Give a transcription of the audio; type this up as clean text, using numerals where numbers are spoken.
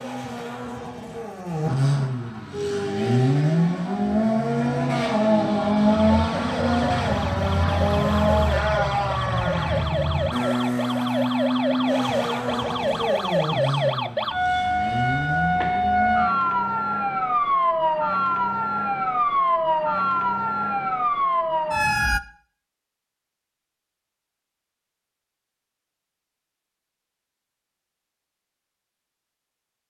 (no speech)